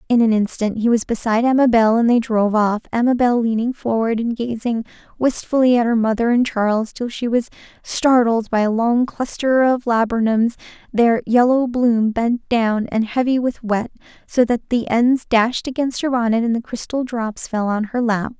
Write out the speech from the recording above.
In an instant, he was beside Amabel and they drove off, Amabel leaning forward and gazing wistfully at her mother and Charles till she was startled by a long cluster of laburnums, their yellow bloom bent down and heavy with wet, so that the ends dashed against her bonnet and the crystal drops fell on her lap.